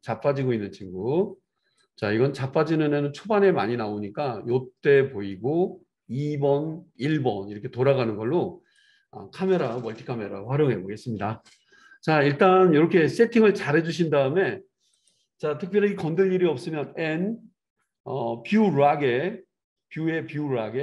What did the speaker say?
자빠지고 있는 친구. 자, 이건 자빠지는 애는 초반에 많이 나오니까 요때 보이고 2번, 1번 이렇게 돌아가는 걸로 카메라, 멀티카메라 활용해 보겠습니다. 자, 일단 이렇게 세팅을 잘 해주신 다음에 자, 특별히 건들 일이 없으면 N 뷰 락에 뷰의 뷰 락에